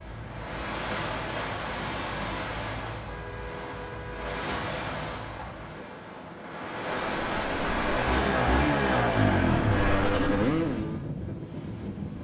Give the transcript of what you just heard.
(no speech)